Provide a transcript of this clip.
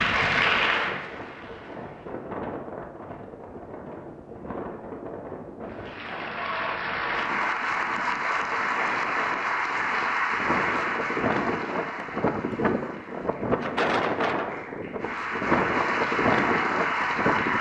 (no speech)